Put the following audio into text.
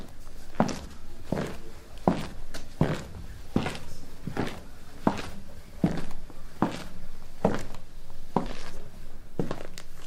(no speech)